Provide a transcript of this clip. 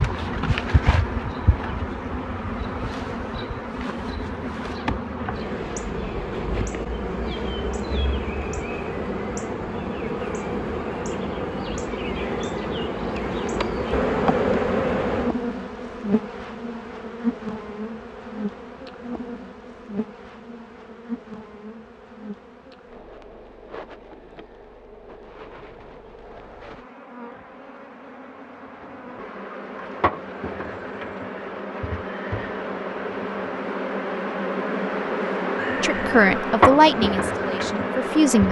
Current of the lightning installation for fusing